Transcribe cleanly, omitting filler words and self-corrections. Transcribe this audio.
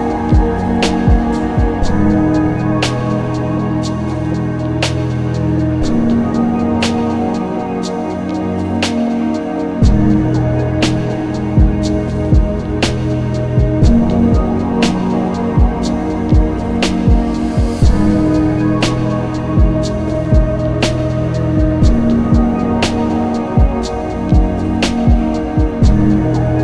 (no speech)